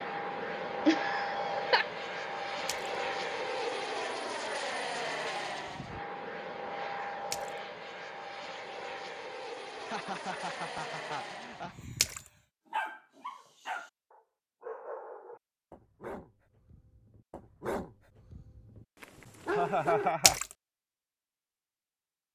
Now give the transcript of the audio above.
Ha ha ha ha.